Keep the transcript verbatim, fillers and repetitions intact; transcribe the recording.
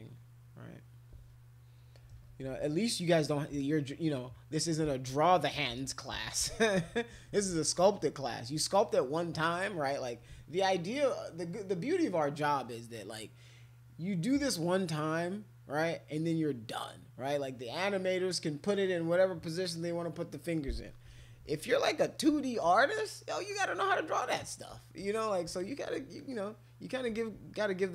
right? You know, at least you guys don't, you're, you know, this isn't a draw the hands class. This is a sculpted class. You sculpt at one time, right? Like the idea, the, the beauty of our job is that like you do this one time, right? And then you're done, right? Like the animators can put it in whatever position they want to put the fingers in. If you're like a two D artist, yo, you got to know how to draw that stuff, you know, like, so you got to, you, you know, you kind of give, got to give